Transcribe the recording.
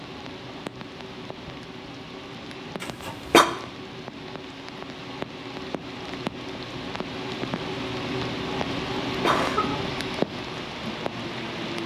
(no speech)